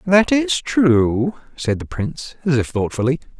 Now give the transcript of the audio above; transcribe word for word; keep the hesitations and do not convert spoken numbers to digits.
"That is true," said the prince, as if thoughtfully.